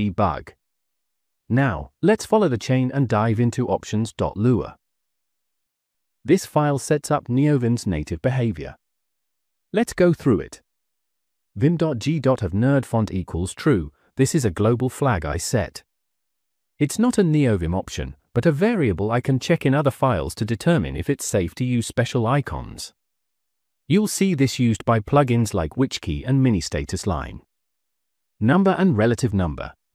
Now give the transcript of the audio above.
debug. Now, let's follow the chain and dive into options.lua. This file sets up NeoVim's native behavior. Let's go through it. Vim.g.have_nerd_font equals true. This is a global flag I set. It's not a NeoVim option, but a variable I can check in other files to determine if it's safe to use special icons. You'll see this used by plugins like WitchKey and MiniStatusLine. Number and relative number.